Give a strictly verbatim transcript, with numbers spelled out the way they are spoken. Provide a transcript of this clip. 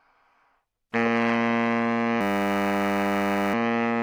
(no speech)